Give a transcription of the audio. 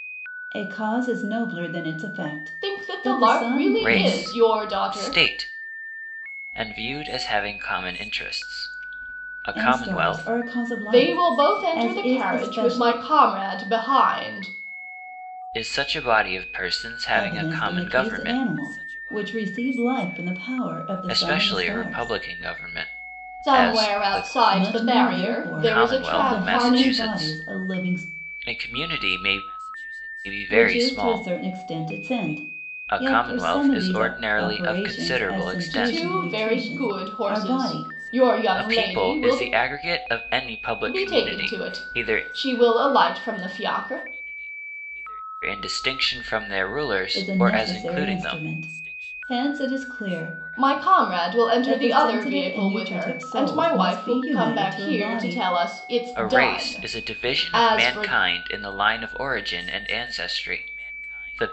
A cause is nobler than its effect. Think that the lark really is your daughter. State. And viewed as having common interests. A commonwealth. Are a cause of life. They will both enter the carriage with my comrade behind. Is such a body of persons having a common government. Animals, which receive life in the power of the especially a republican government. Somewhere outside the barrier, there is a tribe of Massachusetts. A community may be very small. To a certain extent its end. A commonwealth is ordinarily of considerable extent. 2 very good horses. Your young lady people is the aggregate of any public community. To it. Either she will alight from the fiacre, in distinction from their rulers, or as including them. Hence it is clear. My comrade will enter the other vehicle with her, and my wife will come back here to tell us it's done. A race is a division of mankind in the line of origin and ancestry.